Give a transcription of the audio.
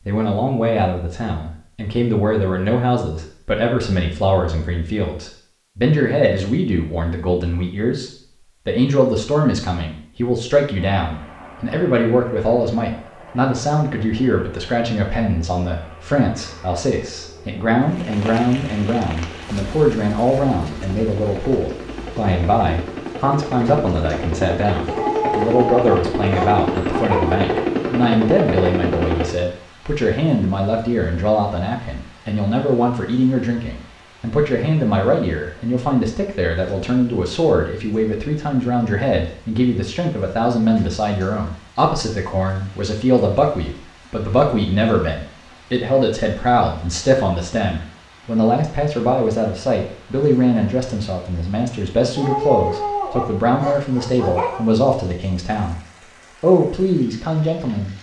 They went a long way out of the town, and came to where there were no houses, but ever so many flowers and green fields. "Bend your head as we do," warned the golden wheat ears. "The angel of the storm is coming. He will strike you down." And everybody worked with all his might. Not a sound could you hear but the scratching of pens on the France, Alsace. It ground and ground and ground, and the porridge ran all round and made a little pool. By and by, Hans climbed up on the dike and sat down. The little brother was playing about at the foot of the bank. "When I am dead, Billy, my boy," he said, "put your hand in my left ear and draw out the napkin, and you'll never want for eating or drinking. And put your hand in my right ear, and you'll find a stick there that will turn into a sword if you wave it 3 times round your head and give you the strength of 1,000 men beside your own." Opposite the corn was a field of buckwheat, but the buckwheat never bent. It held its head proud and stiff on the stem. When the last passer-by was out of sight, Billy ran and dressed himself in his master's best suit of clothes, took the brown mare from the stable, and was off to the king's town. "Oh, please, kind gentlemen,"